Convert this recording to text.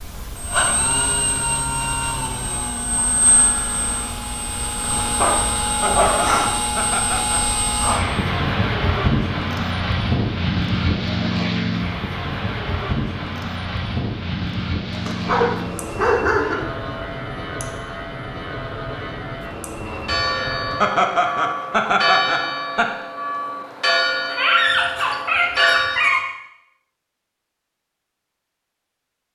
(no speech)